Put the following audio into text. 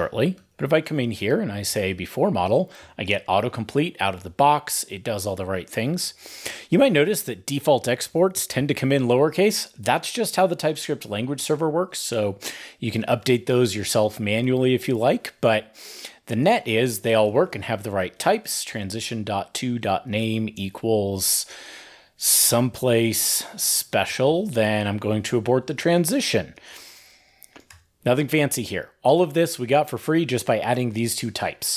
shortly. But if I come in here and I say before model, I get autocomplete out of the box. It does all the right things. You might notice that default exports tend to come in lowercase. That's just how the TypeScript language server works. So you can update those yourself manually if you like, but the net is they all work and have the right types. Transition.to.name equals someplace special. Then I'm going to abort the transition. Nothing fancy here. All of this we got for free just by adding these two types.